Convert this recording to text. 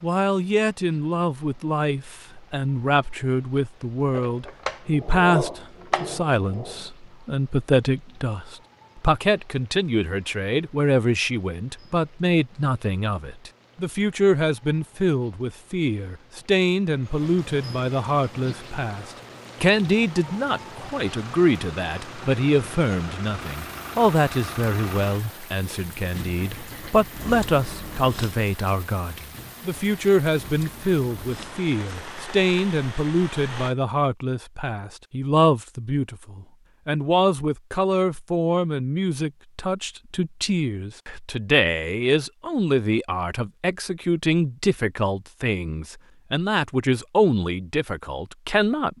While yet in love with life and raptured with the world, he passed to silence and pathetic dust. Paquette continued her trade wherever she went, but made nothing of it. The future has been filled with fear, stained and polluted by the heartless past. Candide did not quite agree to that, but he affirmed nothing. "All that is very well," answered Candide, "but let us cultivate our garden." The future has been filled with fear, stained and polluted by the heartless past. He loved the beautiful, and was with color, form, and music touched to tears. Today is only the art of executing difficult things, and that which is only difficult cannot